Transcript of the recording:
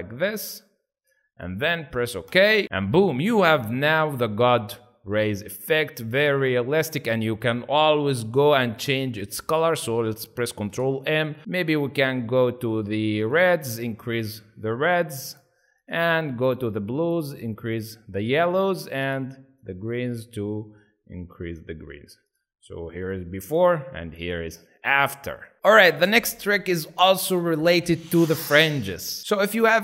like this, and then press OK, and boom, you have now the God rays effect, very realistic, and you can always go and change its color. So let's press Ctrl M. Maybe we can go to the reds, increase the reds, and go to the blues, increase the yellows, and the greens to increase the greens. So here is before and here is after. Alright, the next trick is also related to the fringes. So if you have